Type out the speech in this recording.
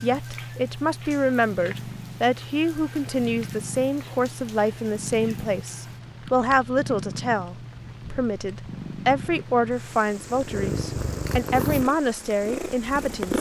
Yet it must be remembered that he who continues the same course of life in the same place will have little to tell. Permitted, every order finds votaries, and every monastery inhabitants.